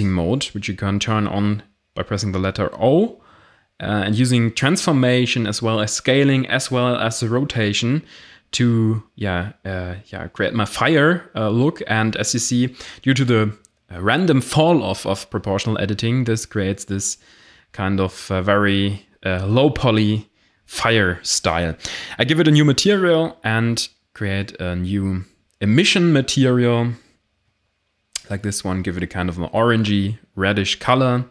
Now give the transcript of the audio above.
mode, which you can turn on by pressing the letter O. And using transformation as well as scaling as well as the rotation to create my fire look. And as you see, due to the random fall off of proportional editing, this creates this kind of very low poly fire style. I give it a new material and create a new emission material like this one, give it a kind of an orangey reddish color.